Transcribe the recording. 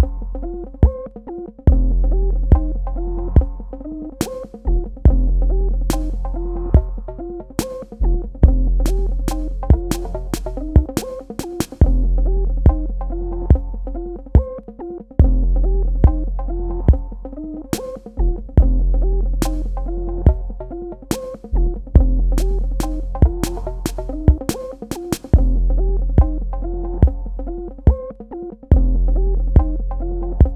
(no speech)